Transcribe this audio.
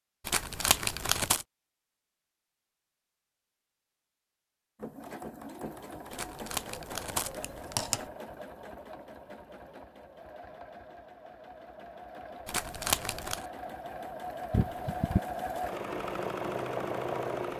(no speech)